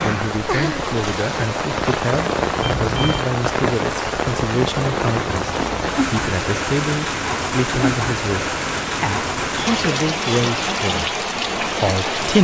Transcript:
When he returned to Florida and took the cab, it was used by Mr. Willis for consideration and conference, eating at his table, sleeping under his roof. Here's a big raised floor, called tin.